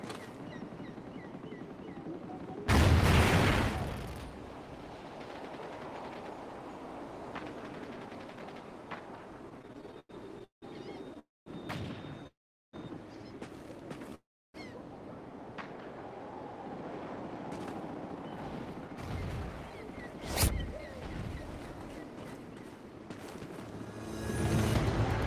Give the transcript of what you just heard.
(no speech)